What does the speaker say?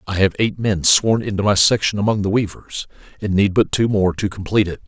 I have 8 men sworn into my section among the weavers, and need but 2 more to complete it.